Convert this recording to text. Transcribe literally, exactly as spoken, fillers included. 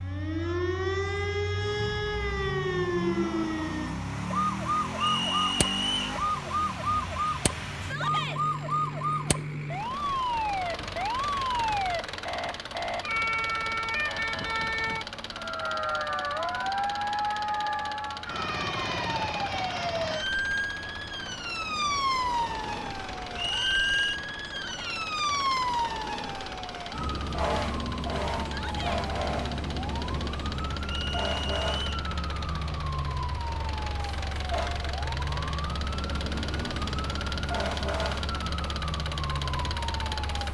(no speech)